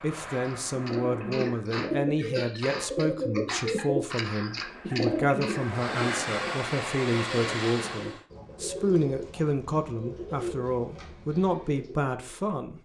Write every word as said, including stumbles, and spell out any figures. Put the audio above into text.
If then some word warmer than any he had yet spoken should fall from him, he would gather from her answer what her feelings were towards him. Spooning at Killancodlem, after all, would not be bad fun.